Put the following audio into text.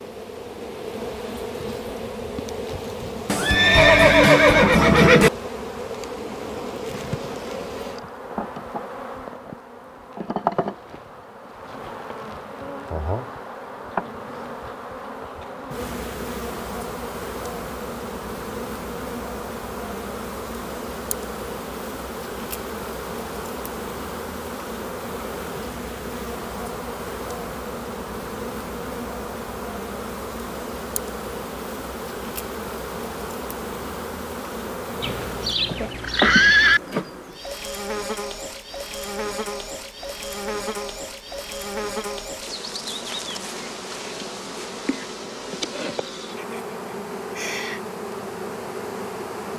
(no speech)